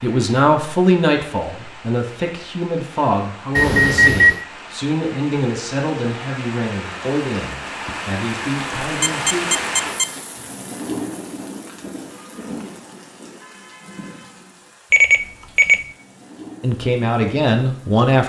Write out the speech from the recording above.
It was now fully nightfall, and a thick, humid fog hung over the city, soon ending in a settled and heavy rain, poured in. Heavy feet, heavy feet. And came out again, one after